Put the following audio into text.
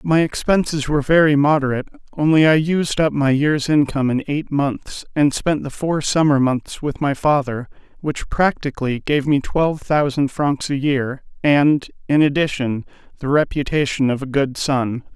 My expenses were very moderate, only I used up my year's income in 8 months and spent the 4 summer months with my father, which practically gave me 12,000 francs a year and, in addition, the reputation of a good son.